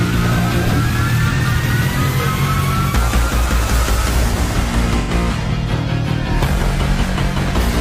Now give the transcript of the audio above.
(no speech)